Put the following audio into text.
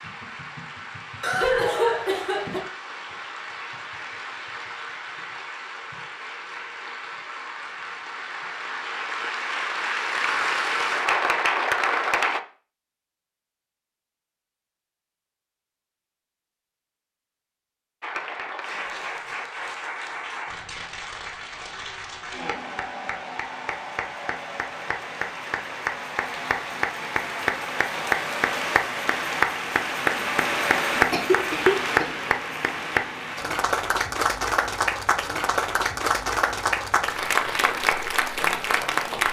(no speech)